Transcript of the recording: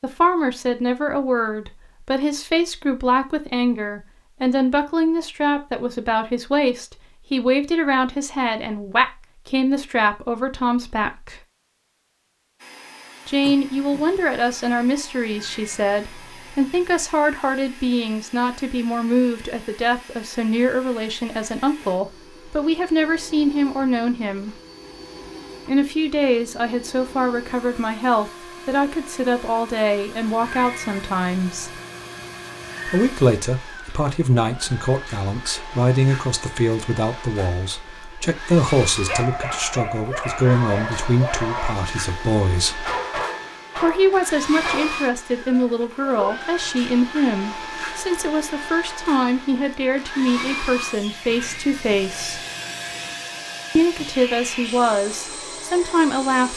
The farmer said never a word, but his face grew black with anger, and unbuckling the strap that was about his waist, he waved it around his head, and whack came the strap over Tom's back. "Jane, you will wonder at us and our mysteries," she said, "and think us hard-hearted beings not to be more moved at the death of so near a relation as an uncle, but we have never seen him or known him. In a few days I had so far recovered my health that I could sit up all day and walk out sometimes." A week later, a party of knights and court gallants, riding across the fields without the walls, checked their horses to look at a struggle which was going on between two parties of boys. For he was as much interested in the little girl as she in him, since it was the first time he had dared to meet a person face to face. Communicative as he was, some time elapsed